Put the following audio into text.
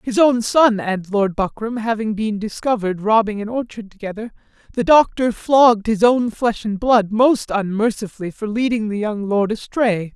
His own son and Lord Buckram having been discovered robbing an orchard together, the doctor flogged his own flesh and blood most unmercifully for leading the young lord astray.